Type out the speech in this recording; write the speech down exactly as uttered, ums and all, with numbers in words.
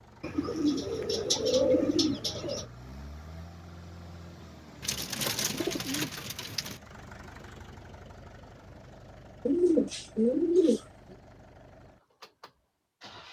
(no speech)